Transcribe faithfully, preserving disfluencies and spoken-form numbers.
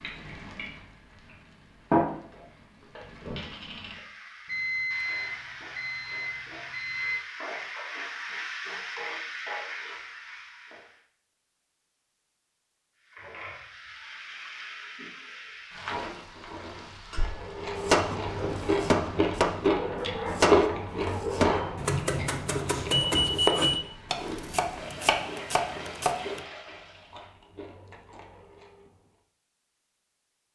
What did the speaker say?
(no speech)